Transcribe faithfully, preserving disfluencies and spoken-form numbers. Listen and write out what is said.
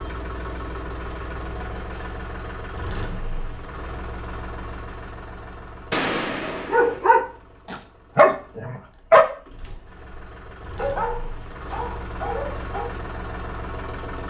(no speech)